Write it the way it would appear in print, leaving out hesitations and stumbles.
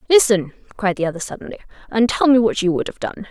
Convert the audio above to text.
"Listen," cried the other suddenly, "and tell me what you would have done.